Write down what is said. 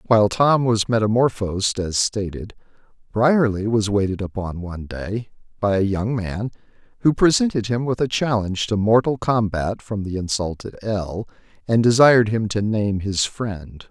While Tom was metamorphosed as stated, Brierly was waited upon one day by a young man who presented him with a challenge to mortal combat from the insulted El and desired him to name his friend.